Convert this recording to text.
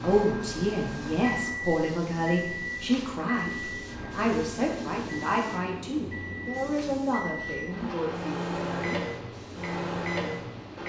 Oh dear, yes, poor little girlie. She cried. I was so frightened I cried too. There is another thing good for you.